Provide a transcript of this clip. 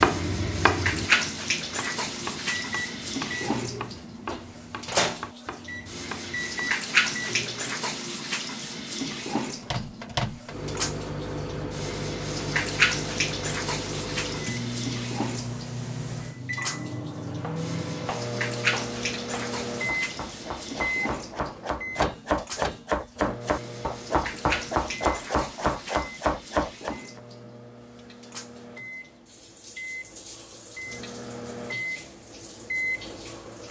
(no speech)